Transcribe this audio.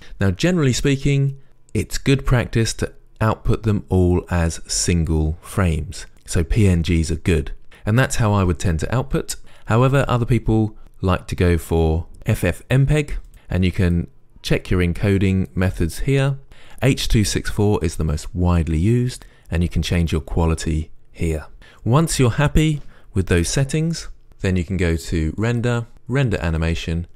Now, generally speaking, it's good practice to output them all as single frames. So PNGs are good. And that's how I would tend to output. However, other people like to go for FFmpeg, and you can check your encoding methods here. H.264 is the most widely used, and you can change your quality here. Once you're happy with those settings, then you can go to render, render animation,